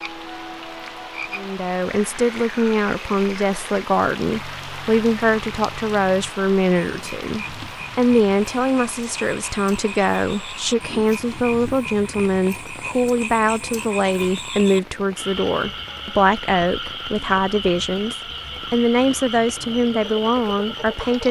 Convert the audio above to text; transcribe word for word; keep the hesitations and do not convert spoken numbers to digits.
window and stood looking out upon the desolate garden, leaving her to talk to Rose for a minute or two. And then, telling my sister it was time to go, shook hands with the little gentleman, coolly bowed to the lady, and moved towards the door. Black oak, with high divisions, and the names of those to whom they belong are painted